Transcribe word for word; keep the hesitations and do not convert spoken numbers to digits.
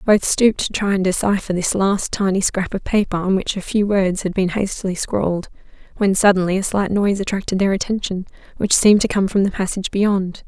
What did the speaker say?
Both stooped to try and decipher this last tiny scrap of paper on which a few words had been hastily scrawled, when suddenly a slight noise attracted their attention, which seemed to come from the passage beyond.